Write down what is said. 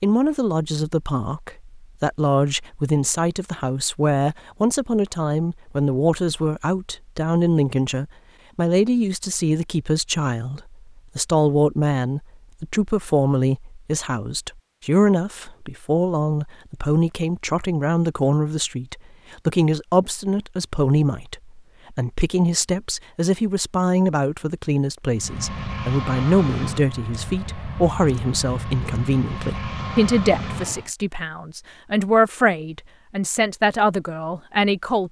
In one of the lodges of the park, that lodge within sight of the house where, once upon a time, when the waters were out down in Lincolnshire, my lady used to see the keeper's child, the stalwart man, the trooper formerly, is housed. Sure enough, before long, the pony came trotting round the corner of the street, looking as obstinate as pony might, and picking his steps as if he were spying about for the cleanest places, and would by no means dirty his feet or hurry himself inconveniently. Into debt for £60, and were afraid, and sent that other girl, Annie Colt,